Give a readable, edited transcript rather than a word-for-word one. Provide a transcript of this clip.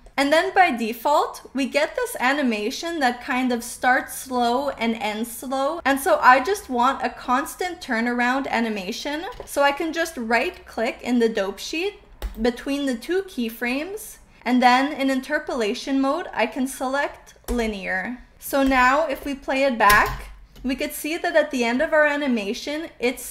And then by default, we get this animation that kind of starts slow and ends slow. And so I just want a constant turnaround animation. So I can just right click in the dope sheet between the two keyframes. And then in interpolation mode, I can select linear. So now if we play it back, we could see that at the end of our animation, it's